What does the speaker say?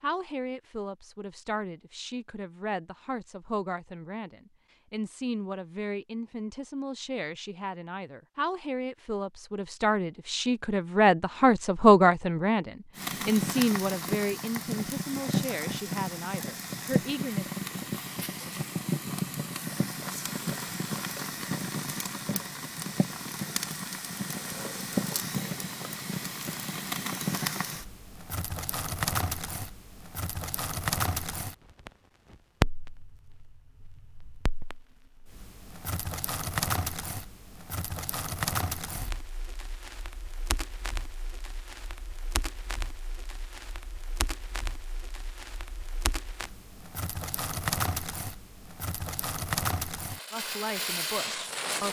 How Harriet Phillips would have started if she could have read the hearts of Hogarth and Brandon, and seen what a very infinitesimal share she had in either. How Harriet Phillips would have started if she could have read the hearts of Hogarth and Brandon, and seen what a very infinitesimal share she had in either. Her eagerness life in the bush, or